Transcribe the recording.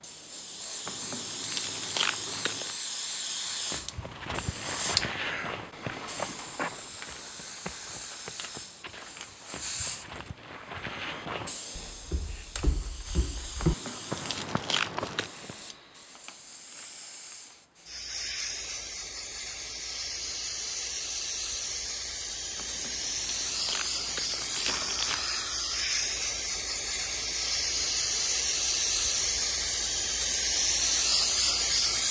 (no speech)